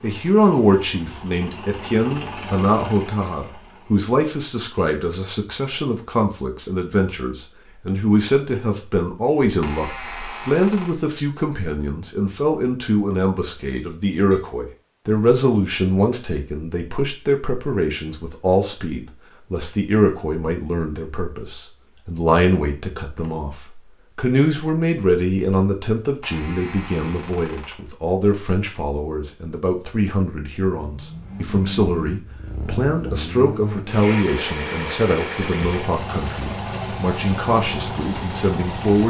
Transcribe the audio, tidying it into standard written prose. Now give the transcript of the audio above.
A Huron war chief named Etienne Annahotaha, whose life is described as a succession of conflicts and adventures, and who is said to have been always in luck, landed with a few companions and fell into an ambuscade of the Iroquois. Their resolution once taken, they pushed their preparations with all speed, lest the Iroquois might learn their purpose, and lie in wait to cut them off. Canoes were made ready, and on the 10th of June they began the voyage with all their French followers and about 300 Hurons. From Sillery, planned a stroke of retaliation and set out for the Mohawk country, marching cautiously and sending forward